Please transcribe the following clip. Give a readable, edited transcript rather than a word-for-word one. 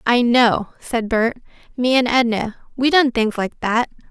"I know," said Bert. "Me and Edna, we done things like that.